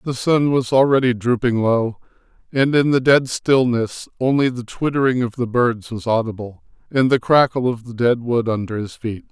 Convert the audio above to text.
The sun was already drooping low, and in the dead stillness only the twittering of the birds was audible, and the crackle of the dead wood under his feet.